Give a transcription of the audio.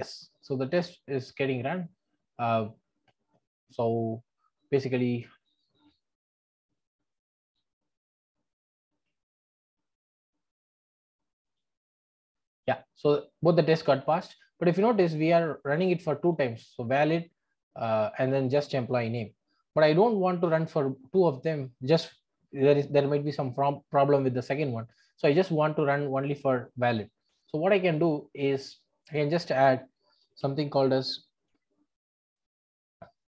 Yes, so the test is getting run. So basically, yeah, so both the tests got passed. But if you notice, we are running it for 2 times. So valid and then just employee name. But I don't want to run for 2 of them. Just there might be some problem with the second one. So I just want to run only for valid. So what I can do is I can just add something called as